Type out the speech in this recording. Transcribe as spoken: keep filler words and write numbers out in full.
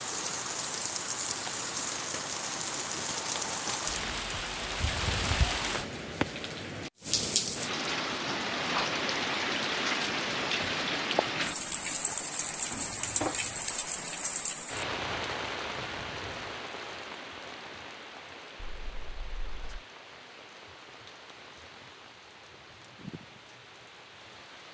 (no speech)